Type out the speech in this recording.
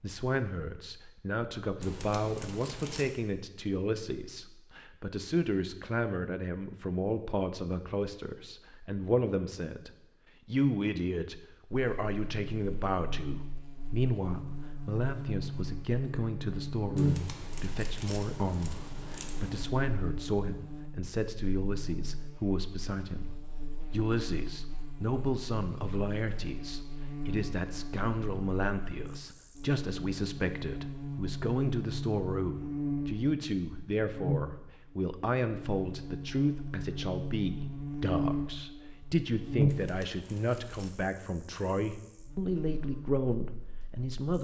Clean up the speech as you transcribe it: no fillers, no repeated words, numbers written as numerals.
The swineherds now took up the bow and was for taking it to Ulysses. But the suitors clamored at him from all parts of the cloisters, and one of them said, "You idiot, where are you taking the bow to?" Meanwhile Melanthius was again going to the storeroom to fetch more armor, but the swineherd saw him and said to Ulysses, who was beside him, "Ulysses, noble son of Laertes, it is that scoundrel Melanthius, just as we suspected, who is going to the storeroom. To you two, therefore, will I unfold the truth as it shall be. Dogs, did you think that I should not come back from Troy?" Only lately grown, and his mother